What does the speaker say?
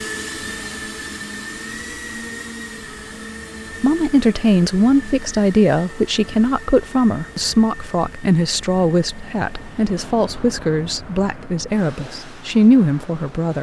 Mama entertains one fixed idea which she cannot put from her: his smock frock and his straw-wisped hat, and his false whiskers black as Erebus. She knew him for her brother.